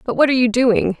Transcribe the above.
But what are you doing?